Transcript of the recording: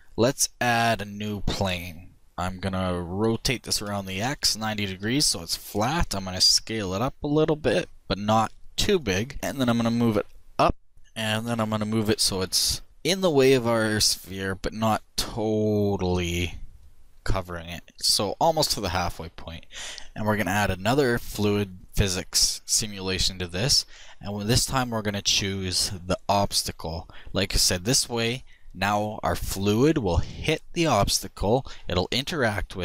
Let's add a new plane. I'm gonna rotate this around the X 90 degrees so it's flat. I'm gonna scale it up a little bit, but not too big. And then I'm gonna move it up, and then I'm gonna move it so it's in the way of our sphere, but not totally covering it. So almost to the halfway point. And we're gonna add another fluid physics simulation to this. And this time we're gonna choose the obstacle. Like I said, this way, now our fluid will hit the obstacle, it'll interact with